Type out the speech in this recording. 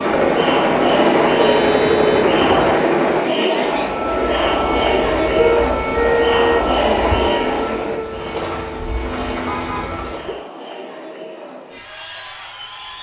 (no speech)